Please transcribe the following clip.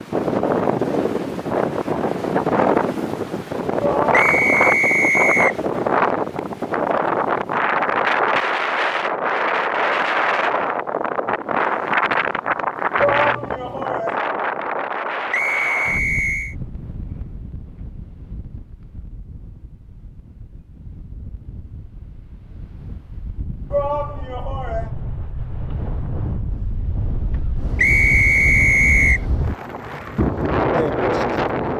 (no speech)